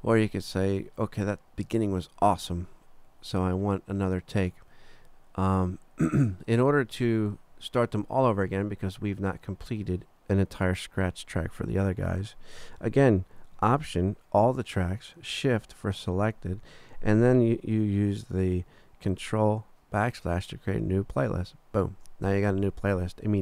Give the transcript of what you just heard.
Or you could say, okay, that beginning was awesome, so I want another take. In order to start them all over again, because we've not completed an entire scratch track for the other guys, again, Option, all the tracks, Shift for selected, and then you use the Control / to create a new playlist. Boom. Now you got a new playlist immediately.